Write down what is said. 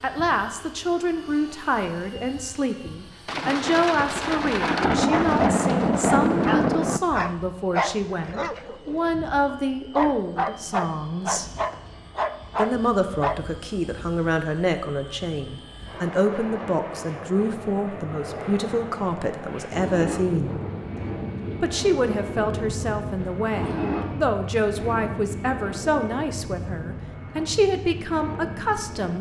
At last the children grew tired and sleepy, and Jo asked Maria could she not sing some little song before she went, one of the old songs. Then the mother frog took a key that hung around her neck on a chain, and opened the box and drew forth the most beautiful carpet that was ever seen. But she would have felt herself in the way, though Jo's wife was ever so nice with her, and she had become accustomed